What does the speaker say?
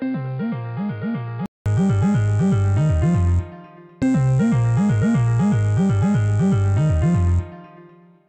(no speech)